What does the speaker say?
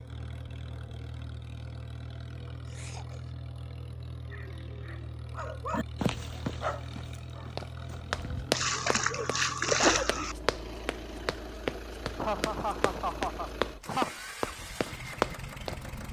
(no speech)